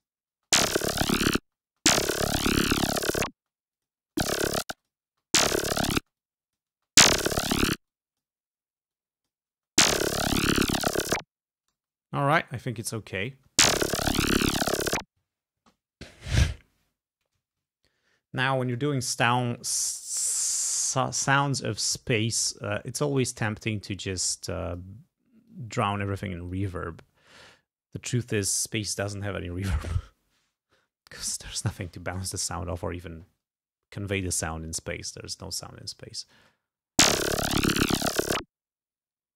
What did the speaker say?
All right, I think it's okay. Now, when you're doing sounds of space, it's always tempting to just drown everything in reverb. The truth is, space doesn't have any reverb. Because there's nothing to bounce the sound off or even convey the sound in space. There's no sound in space.